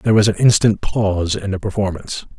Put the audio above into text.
There was an instant pause in the performance.